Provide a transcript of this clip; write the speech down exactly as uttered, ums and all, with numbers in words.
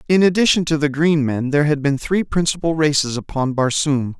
In addition to the green men, there had been three principal races upon Barsoom,